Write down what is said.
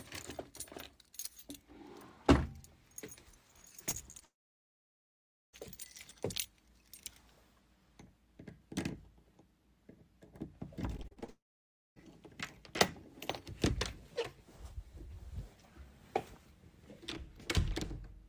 (no speech)